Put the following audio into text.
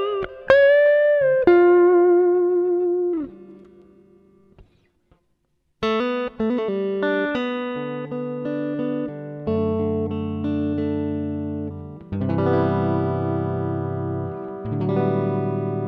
(no speech)